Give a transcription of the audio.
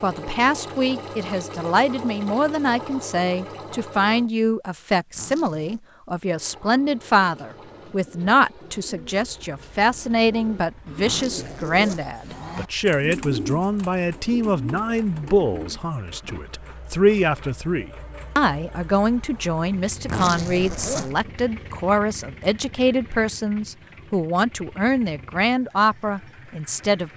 For the past week it has delighted me more than I can say to find you a facsimile of your splendid father, with naught to suggest your fascinating but vicious granddad." The chariot was drawn by a team of 9 bulls harnessed to it, 3 after 3. I are going to join Mr. Conread's selected chorus of educated persons who want to earn their grand opera instead of